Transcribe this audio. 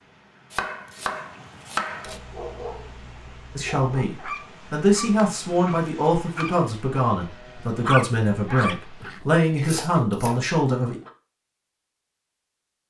It shall be. And this he hath sworn by the oath of the gods of Pegana, that the gods may never break, laying his hand upon the shoulder of